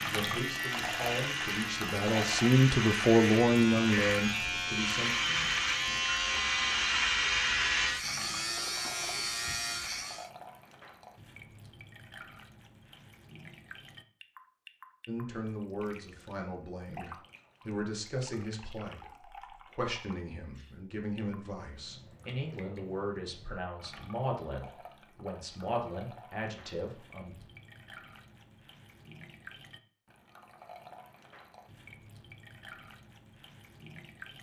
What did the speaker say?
The haste of the time to reach the battle seemed to the forlorn young man to be something. Then turned the words of final blame. They were discussing his plight, questioning him, and giving him advice. In England, the word is pronounced maudlin, whence maudlin, adjective,